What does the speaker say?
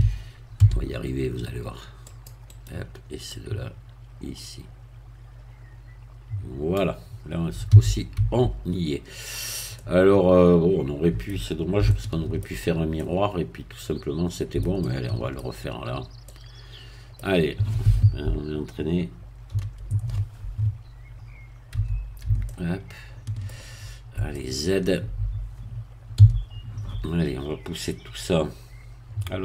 On va y arriver, vous allez voir. Hop, et c'est de là, ici. Voilà, là aussi on y est. Alors bon, on aurait pu, c'est dommage parce qu'on aurait pu faire un miroir et puis tout simplement c'était bon, mais allez, on va le refaire là. Allez, on est entraîné. Hop. Allez, Z. Allez, on va pousser tout ça.